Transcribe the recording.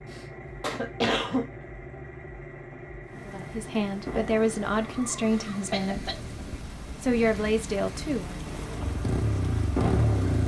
his hand, but there was an odd constraint in his manner. So you're Blaisdell too.